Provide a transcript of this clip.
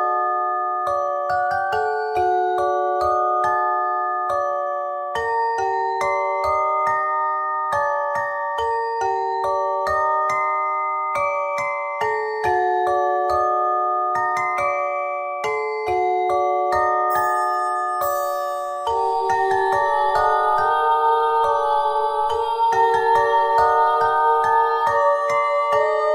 (no speech)